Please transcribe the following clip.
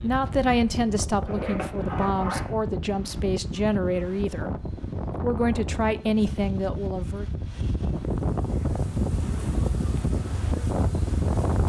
Not that I intend to stop looking for the bombs or the jump space generator either. We're going to try anything that will avert...